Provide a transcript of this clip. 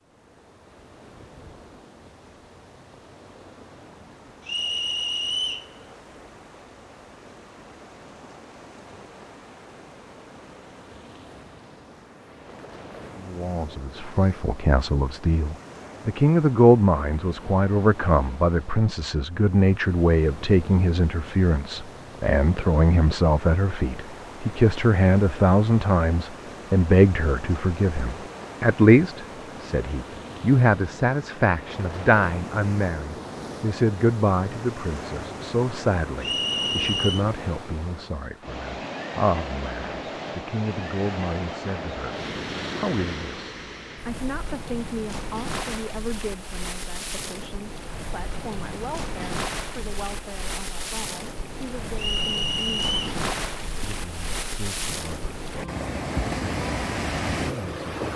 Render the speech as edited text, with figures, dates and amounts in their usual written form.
The walls of this frightful castle of steel. The king of the gold mines was quite overcome by the princess's good-natured way of taking his interference, and, throwing himself at her feet, he kissed her hand 1,000 times and begged her to forgive him. "At least," said he, "you have the satisfaction of dying unmarried." He said goodbye to the princess so sadly that she could not help being sorry for him. "Ah, man," the king of the gold mines said to her, "how is this? I cannot bethink me of aught that he ever did for my gratification, but for my welfare, for the welfare of us all, he was willing in the meantime."